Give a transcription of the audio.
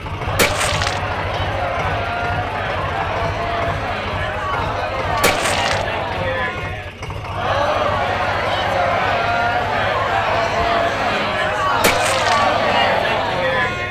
(no speech)